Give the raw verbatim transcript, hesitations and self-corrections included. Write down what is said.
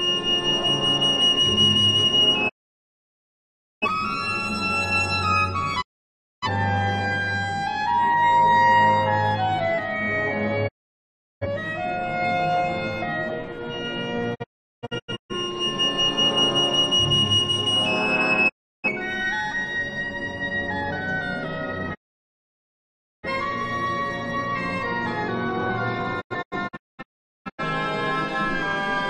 (no speech)